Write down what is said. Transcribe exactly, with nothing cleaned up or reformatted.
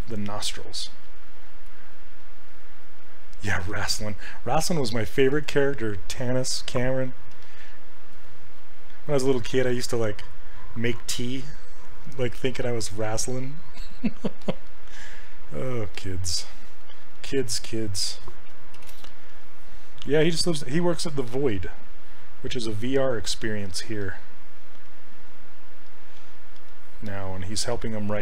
the nostrils. Yeah, Rassilon. Rassilon was my favorite character. Tanis, Cameron. When I was a little kid, I used to like make tea, like thinking I was Rassilon. Oh, kids. Kids, kids. Yeah, he just lives, he works at the Void, which is a V R experience here now, and he's helping them right